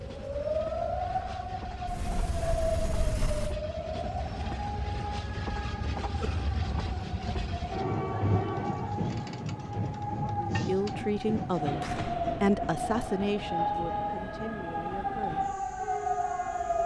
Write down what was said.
Ill-treating others, and assassinations would continually occur.